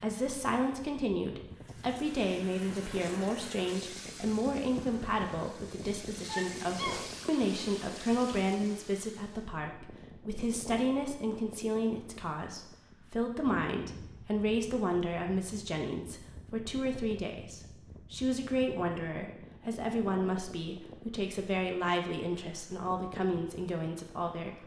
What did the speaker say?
As this silence continued, every day made it appear more strange and more incompatible with the disposition of explanation of Colonel Brandon's visit at the park, with his steadiness in concealing its cause, filled the mind and raised the wonder of Mrs. Jennings for 2 or 3 days. She was a great wonderer, as everyone must be who takes a very lively interest in all the comings and goings of all their